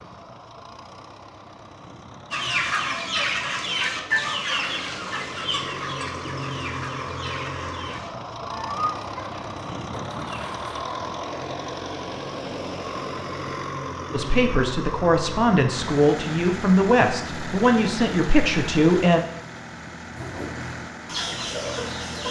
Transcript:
Those papers to the correspondence school to you from the West. The one you sent your picture to, and...